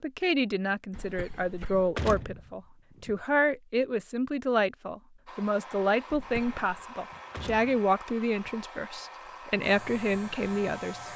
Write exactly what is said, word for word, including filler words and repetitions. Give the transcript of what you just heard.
But Katy did not consider it either droll or pitiful. To her it was simply delightful, the most delightful thing possible. Shaggy walked through the entrance first, and after him came the others.